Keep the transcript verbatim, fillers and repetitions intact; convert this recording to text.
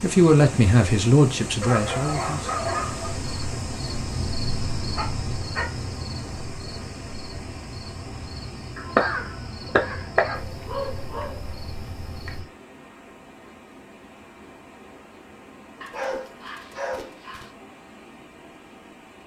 If you will let me have his lordship's address, will you please?